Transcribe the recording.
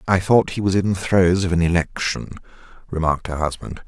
"I thought he was in the throes of an election," remarked her husband.